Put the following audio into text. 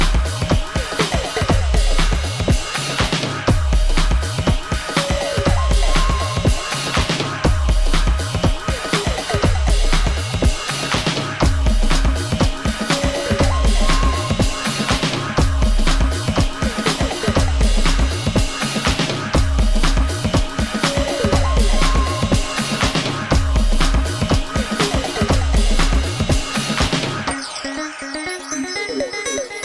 (no speech)